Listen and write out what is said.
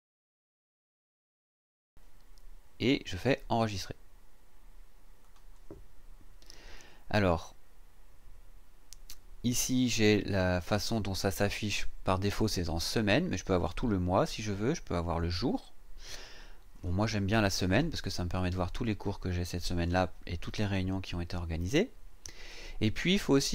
Et je fais enregistrer. Alors, ici j'ai la façon dont ça s'affiche par défaut, c'est en semaine, mais je peux avoir tout le mois si je veux, je peux avoir le jour. Bon, moi j'aime bien la semaine parce que ça me permet de voir tous les cours que j'ai cette semaine-là et toutes les réunions qui ont été organisées. Et puis il faut aussi